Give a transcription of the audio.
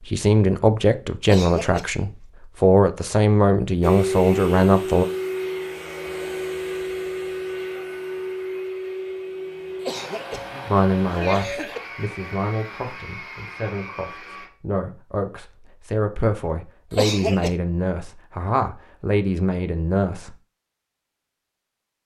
She seemed an object of general attraction, for at the same moment a young soldier ran up the Mine and my wife, Mrs. Lionel Crofton, and 7 Crofts, no, Oakes, Sarah Purfoy, lady's maid and nurse, ladies' maid and nurse.